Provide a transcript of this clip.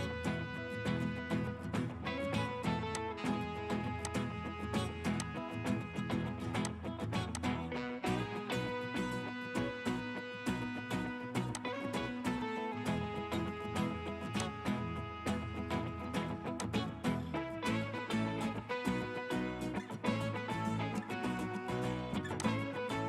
(no speech)